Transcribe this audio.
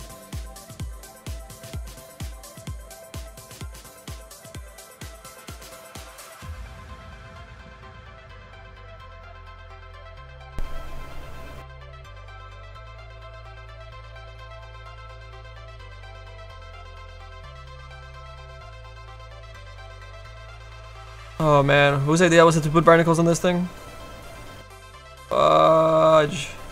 Oh man, whose idea was it to put barnacles on this thing? Fudge.